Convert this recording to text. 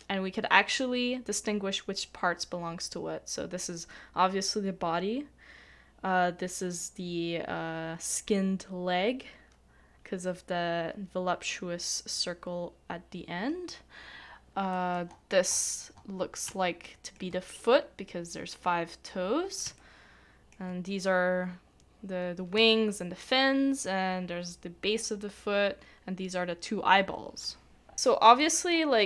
and we could actually distinguish which parts belongs to what. So this is obviously the body. This is the skinned leg because of the voluptuous circle at the end. This looks like to be the foot because there's 5 toes. And these are the wings and the fins, and there's the base of the foot, and these are the 2 eyeballs. So obviously, like,